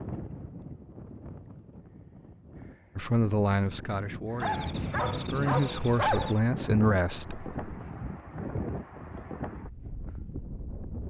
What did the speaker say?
In front of the line of Scottish warriors, spurring his horse with lance in rest.